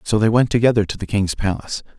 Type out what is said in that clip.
So they went together to the king's palace.